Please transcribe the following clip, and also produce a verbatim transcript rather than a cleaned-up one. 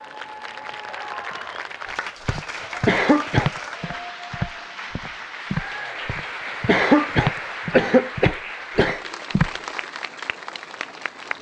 (no speech)